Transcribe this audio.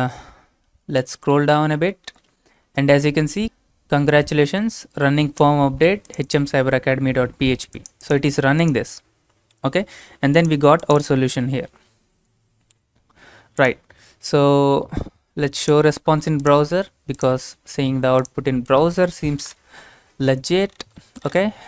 let's scroll down a bit, and as you can see, congratulations, running form update hmcyberacademy.php. So it is running this, okay, and then we got our solution here, right? So let's show response in browser, because seeing the output in browser seems legit. Okay,